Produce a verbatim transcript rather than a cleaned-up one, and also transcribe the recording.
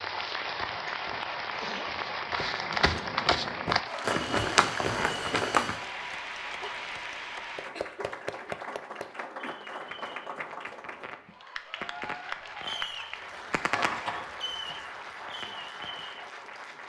(no speech)